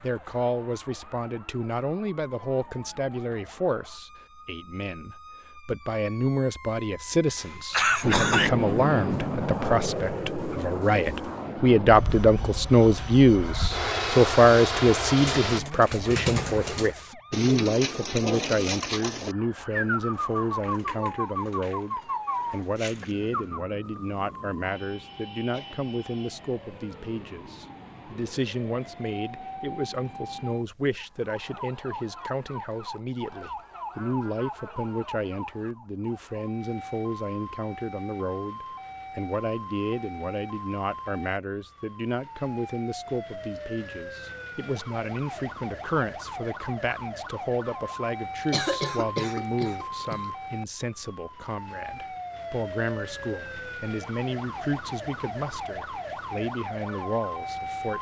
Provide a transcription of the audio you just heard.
Their call was responded to not only by the whole constabulary force, 8 men, but by a numerous body of citizens who had become alarmed at the prospect of a riot. We adopted Uncle Snow's views, so far as to accede to his proposition forthwith. The new life upon which I entered, the new friends and foes I encountered on the road, and what I did and what I did not are matters that do not come within the scope of these pages. The decision once made, it was Uncle Snow's wish that I should enter his counting house immediately. The new life upon which I entered, the new friends and foes I encountered on the road, and what I did and what I did not are matters that do not come within the scope of these pages. It was not an infrequent occurrence for the combatants to hold up a flag of truce while they removed some insensible comrade. Paul Grammar School, and as many recruits as we could muster, lay behind the walls of Fort